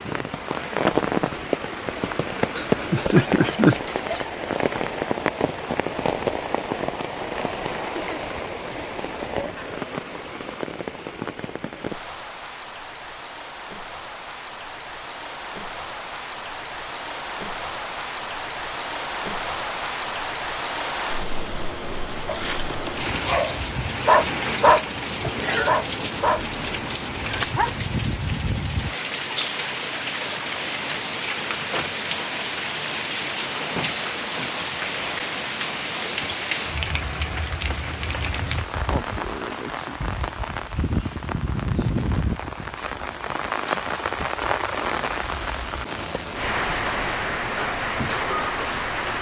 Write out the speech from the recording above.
(no speech)